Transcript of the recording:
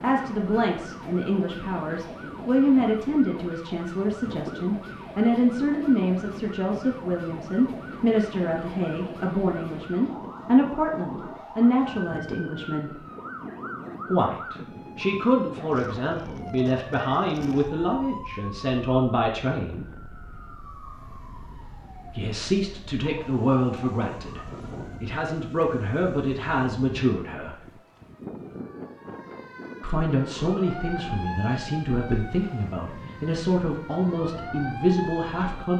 As to the blanks in the English powers, William had attended to his Chancellor's suggestion, and had inserted the names of Sir Joseph Williamson, Minister at The Hague, a born Englishman, and of Portland, a naturalized Englishman. Quite. She could, for example, be left behind with the luggage and sent on by train. She has ceased to take the world for granted. It hasn't broken her, but it has matured her. Find out so many things from me that I seem to have been thinking about in a sort of almost invisible half-conscious